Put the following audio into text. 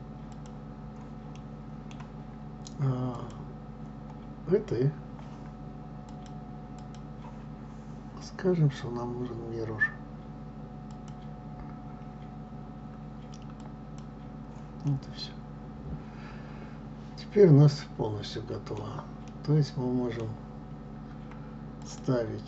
Это скажем, что нам нужен mirror. Вот и все. Теперь у нас полностью готово. То есть мы можем ставить